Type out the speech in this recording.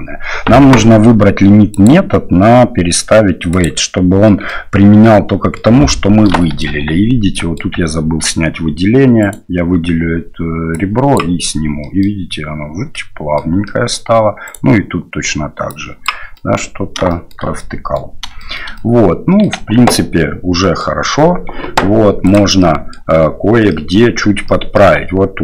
Нам нужно выбрать лимит метод на переставить wait, чтобы он применял только к тому, что мы выделили. И видите, вот тут я забыл снять выделение. Я выделю это ребро и сниму. И видите, оно плавненькое стало. Ну и тут точно так же. Да, что-то провтыкал. Вот, ну, в принципе, уже хорошо. Вот, можно кое-где чуть подправить. Вот